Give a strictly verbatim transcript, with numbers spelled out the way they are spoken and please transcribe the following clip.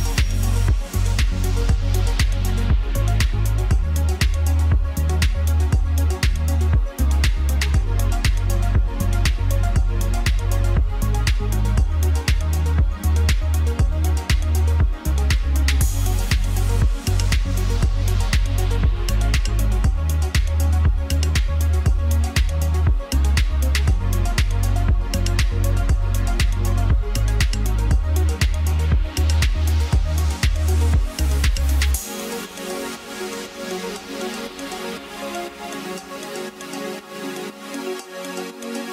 (no speech)